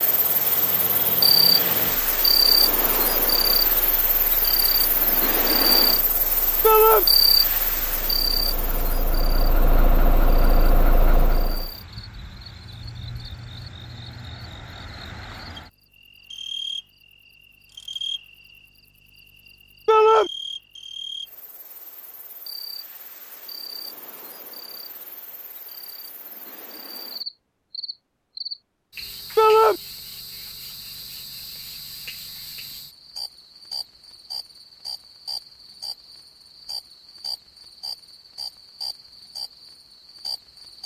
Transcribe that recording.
(no speech)